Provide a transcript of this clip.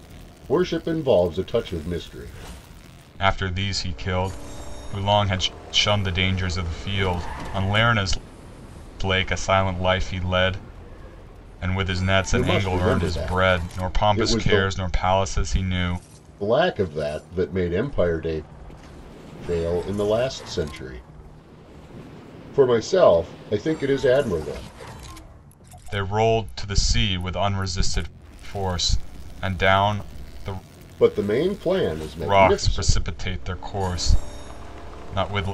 Worship involves a touch of mystery. After these he killed, who long had shunned the dangers of the field. On Lerna's lake a silent life he led, and with his nets and angle earned his bread. Nor pompous cares nor palaces he knew. The lack of that made Empire Day fail in the last century. For myself, I think it is admirable. They rolled to the sea with unresisted force, and down the main plan is rocks precipitate their course, not with